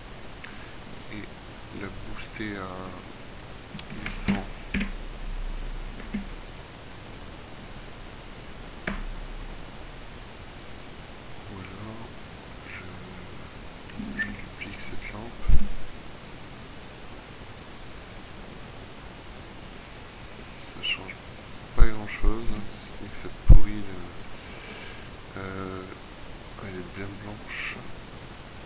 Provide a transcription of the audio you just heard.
et la booster à 1100. Voilà, je duplique cette lampe. Ça change pas grand chose, c'est que cette pourrie elle est bien blanche.